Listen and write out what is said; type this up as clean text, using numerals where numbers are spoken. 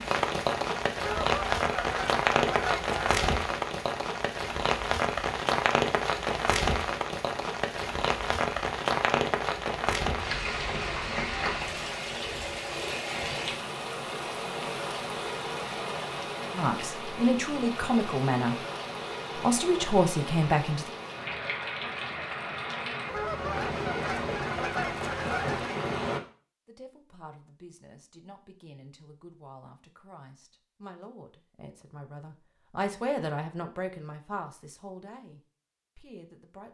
In a truly comical manner. Osterbridge Horsey came back into the devil part of the business did not begin until a good while after Christ. "My lord," answered my brother, "I swear that I have not broken my fast this whole day." It appeared that the bright